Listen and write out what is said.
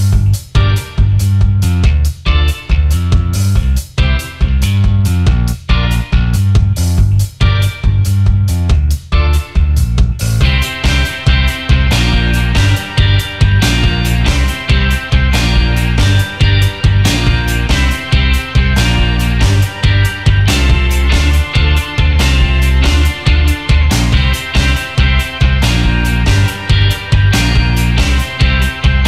(no speech)